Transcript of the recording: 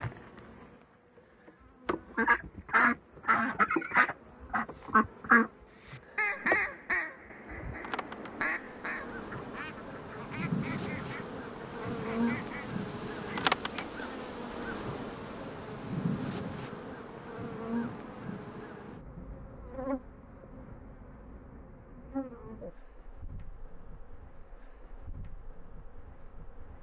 (no speech)